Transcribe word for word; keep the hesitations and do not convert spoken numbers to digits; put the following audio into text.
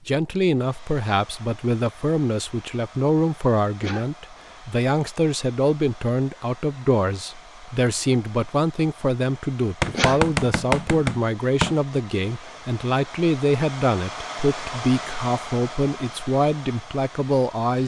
Gently enough perhaps, but with a firmness which left no room for argument, the youngsters had all been turned out of doors. There seemed but one thing for them to do, to follow the southward migration of the game, and lightly they had done it. Hooked beak half open, its wide implacable eyes